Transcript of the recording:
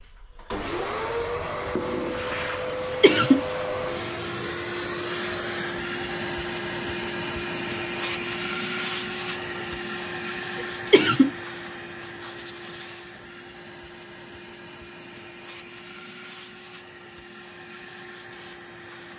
(no speech)